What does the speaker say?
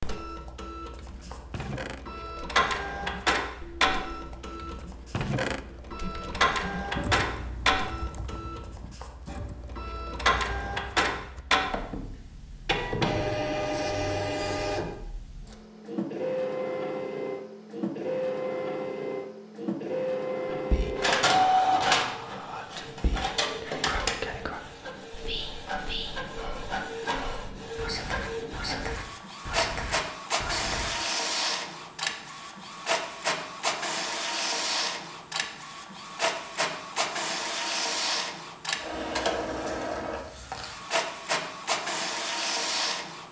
(no speech)